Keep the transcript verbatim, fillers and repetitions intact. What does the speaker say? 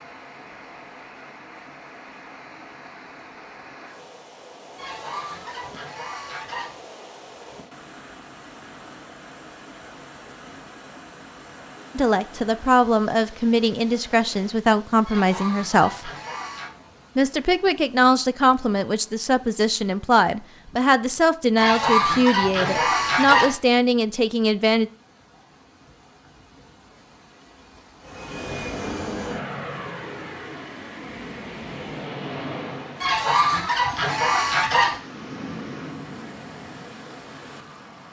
Intellect to the problem of committing indiscretions without compromising herself. Mister Pickwick acknowledged the compliment which the supposition implied, but had the self-denial to repudiate it, notwithstanding and taking advantage